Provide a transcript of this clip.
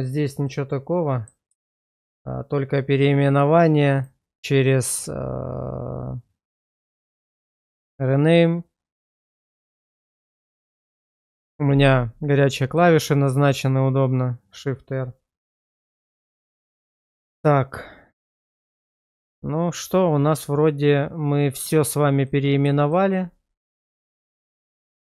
Здесь ничего такого, только переименование через rename. У меня горячие клавиши назначены удобно, Shift-R. Так, ну что, у нас вроде мы все с вами переименовали.